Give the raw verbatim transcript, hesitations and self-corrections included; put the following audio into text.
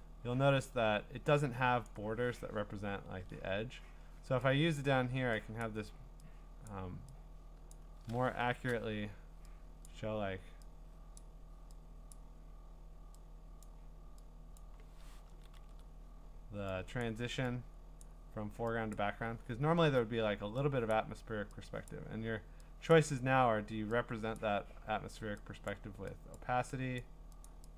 you'll notice that it doesn't have borders that represent like the edge. So if I use it down here, I can have this um, more accurately show like the transition from foreground to background, because normally there would be like a little bit of atmospheric perspective, and your choices now are, do you represent that atmospheric perspective with opacity,